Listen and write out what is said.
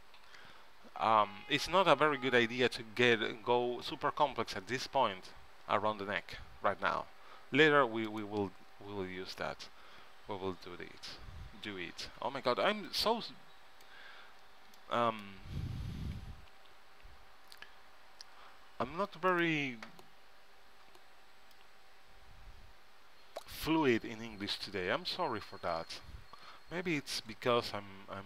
It's not a very good idea to go super complex at this point around the neck right now. Later we will use that. We will do it. Oh my god, I'm so I'm not very fluid in English today. I'm sorry for that. Maybe it's because I'm